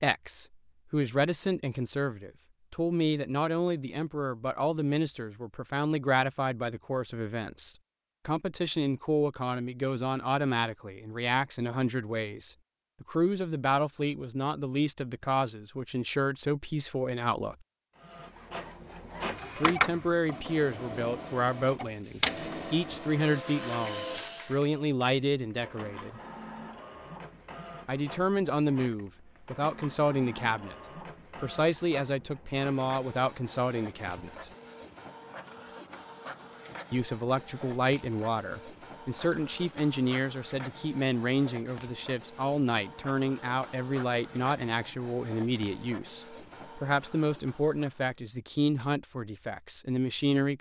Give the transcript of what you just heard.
X, who is reticent and conservative, told me that not only the emperor but all the ministers were profoundly gratified by the course of events. Competition in coal economy goes on automatically and reacts in 100 ways. The cruise of the battle fleet was not the least of the causes which ensured so peaceful an outlook. 3 temporary piers were built for our boat landings, each 300 feet long, brilliantly lighted and decorated. I determined on the move, without consulting the cabinet, precisely as I took Panama without consulting the cabinet. Use of electrical light and water, and certain chief engineers are said to keep men ranging over the ships all night, turning out every light not in actual and immediate use. Perhaps the most important effect is the keen hunt for defects in the machinery